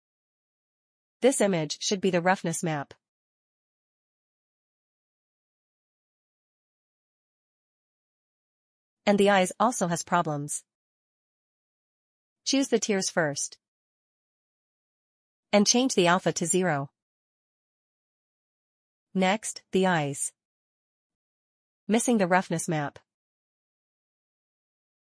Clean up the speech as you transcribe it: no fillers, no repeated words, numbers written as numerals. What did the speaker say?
This image should be the roughness map. And the eyes also has problems. Choose the tears first. And change the alpha to 0. Next, the eyes. Missing the roughness map.